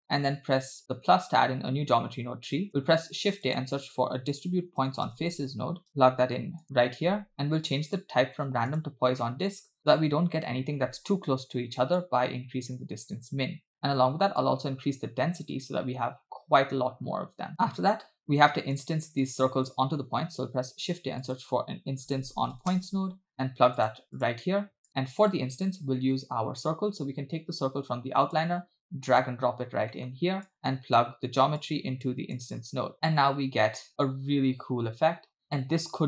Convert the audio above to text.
and then press the plus to add in a new geometry node tree. We'll press Shift A and search for a distribute points on faces node, plug that in right here, and we'll change the type from random to Poisson disk so that we don't get anything that's too close to each other by increasing the distance min. And along with that, I'll also increase the density so that we have quite a lot more of them. After that, we have to instance these circles onto the points. So we'll press Shift A and search for an instance on points node and plug that right here. And for the instance, we'll use our circle. So we can take the circle from the outliner, drag and drop it right in here, and plug the geometry into the instance node. And now we get a really cool effect. And this could